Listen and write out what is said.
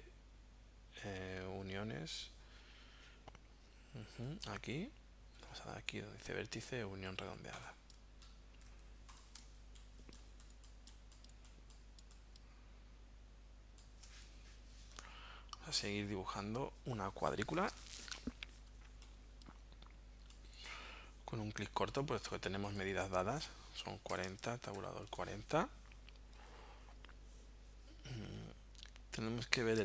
uniones. Aquí. Vamos a dar aquí donde dice vértice, unión redondeada. Vamos a seguir dibujando una cuadrícula. Con un clic corto, puesto que tenemos medidas dadas. Son 40, tabulador 40. Tenemos que ver